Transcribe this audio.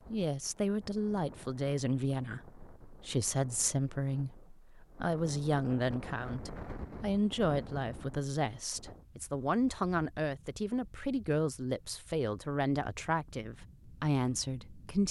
Yes, they were delightful days in Vienna, she said, simpering. I was young then, Count. I enjoyed life with a zest. It's the one tongue on earth that even a pretty girl's lips failed to render attractive, I answered,